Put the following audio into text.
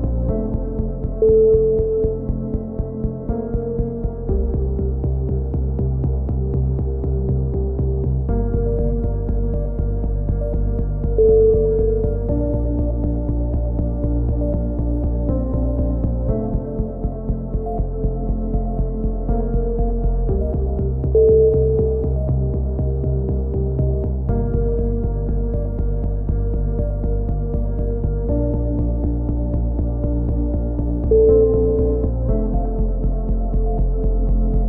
(no speech)